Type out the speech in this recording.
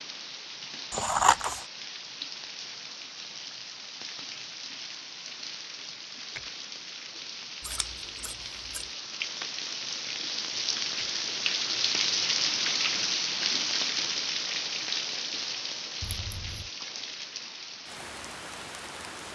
(no speech)